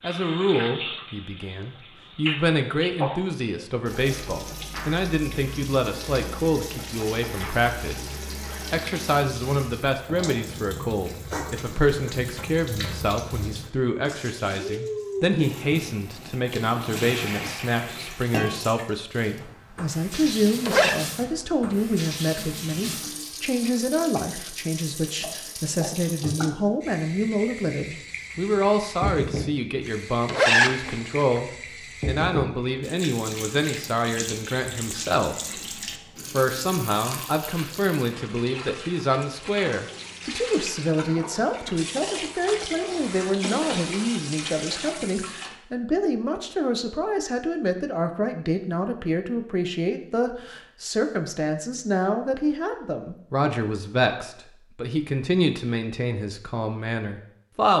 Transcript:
As a rule, he began, you've been a great enthusiast over baseball, and I didn't think you'd let a slight cold keep you away from practice. Exercise is one of the best remedies for a cold. If a person takes care of himself when he's through exercising, then he hastened to make an observation that snapped Springer's self-restraint. As I presume Mr. Alfred has told you, we have met with many changes in our life, changes which necessitated a new home and a new mode of living. We were all sorry to see you get your bumps and lose control, and I don't believe anyone was any sorrier than Grant himself. For somehow, I've come firmly to believe that he's on the square. The two of civility itself to each other, but very plainly they were not at ease in each other's company, and Billy, much to her surprise, had to admit that Arkwright did not appear to appreciate the circumstances now that he had them. Roger was vexed, but he continued to maintain his calm manner.